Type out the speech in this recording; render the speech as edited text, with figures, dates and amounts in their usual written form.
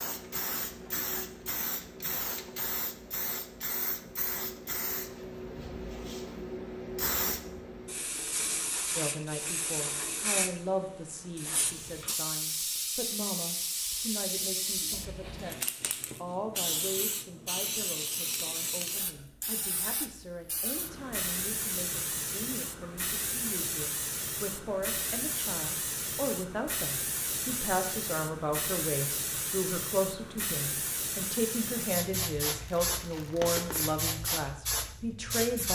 Well, the night before, how I loved the sea, she said, sighing. But, Mama, tonight it makes me think of a test. All thy waves and thy billows have gone over me. I'd be happy, sir, at any time when you can make it convenient for me to see you here, with Horace and the child, or without them. He passed his arm about her waist, drew her closer to him, and taking her hand in his, held in a warm, loving clasp. Betrayed by